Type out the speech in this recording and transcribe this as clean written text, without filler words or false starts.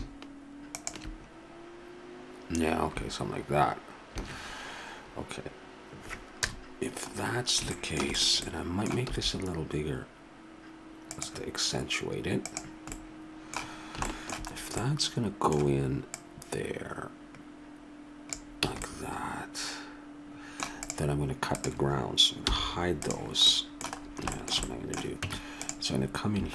Yeah, okay, something like that. Okay. If that's the case, and I might make this a little bigger, just to accentuate it. If that's going to go in there, like that, then I'm going to cut the ground, so I'm going to hide those. And that's what I'm going to do. So I'm going to come in